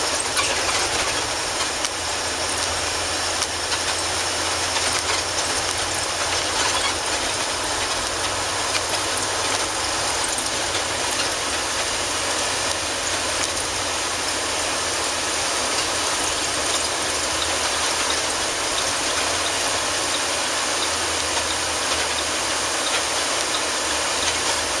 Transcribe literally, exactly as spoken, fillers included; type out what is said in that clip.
(no speech)